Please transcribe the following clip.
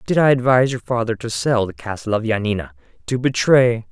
did I advise your father to sell the castle of Yanina, to betray